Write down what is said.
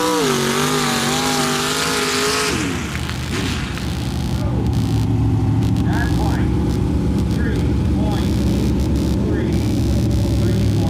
(no speech)